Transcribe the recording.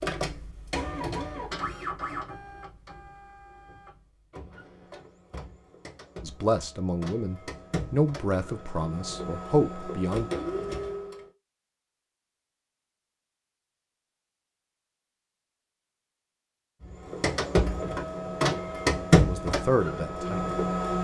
Is blessed among women. No breath of promise or hope beyond them. Was the third of that type.